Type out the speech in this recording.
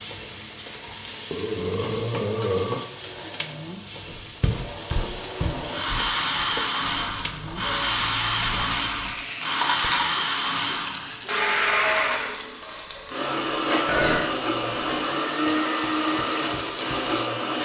(no speech)